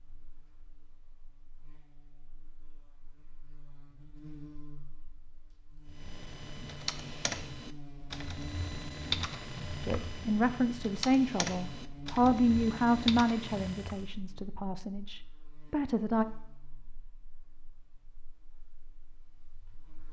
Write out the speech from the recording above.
In reference to the same trouble, hardly knew how to manage her invitations to the parsonage. Better that I